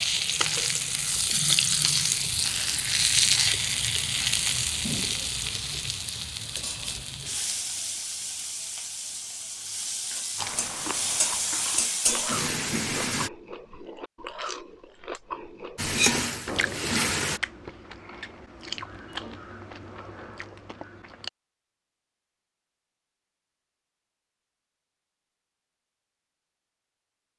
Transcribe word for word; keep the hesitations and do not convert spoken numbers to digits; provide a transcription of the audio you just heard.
(no speech)